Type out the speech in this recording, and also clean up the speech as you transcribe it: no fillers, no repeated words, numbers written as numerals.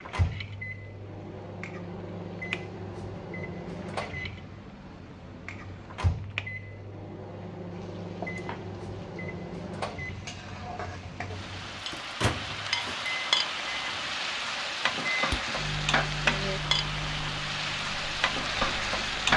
(no speech)